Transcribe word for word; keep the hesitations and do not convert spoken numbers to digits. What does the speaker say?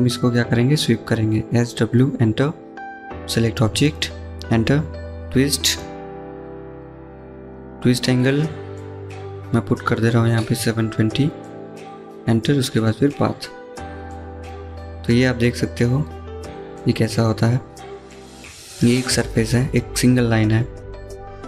हम इसको क्या करेंगे, स्वीप करेंगे। S W enter, select object, enter, twist, twist angle मैं पुट कर दे रहा हूँ यहाँ पे सेवन ट्वेंटी, एंटर, उसके बाद फिर पाथ। तो ये आप देख सकते हो ये कैसा होता है। ये एक सरफेस है, एक सिंगल लाइन है।